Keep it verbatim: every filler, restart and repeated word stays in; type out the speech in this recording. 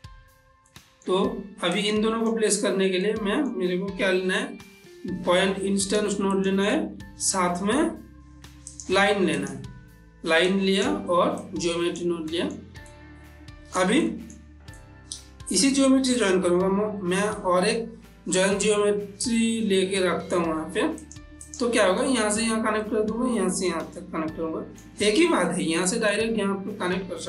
तो अभी इन दोनों को प्लेस करने के लिए मैं मेरे को क्या लेना है, पॉइंट इंस्टेंस नोड लेना है, साथ में लाइन लेना है। लाइन लिया और ज्योमेट्री नोड लिया। अभी इसी ज्योमेट्री ज्वाइन करूँगा मैं और एक ज्वाइन ज्योमेट्री लेके रखता हूँ वहाँ पे। तो क्या होगा, यहाँ से यहाँ कनेक्ट कर दूंगा, यहाँ से यहाँ तक कनेक्ट करूँगा। एक ही बात है, यहाँ से डायरेक्ट यहाँ पे कनेक्ट कर सकता हूँ।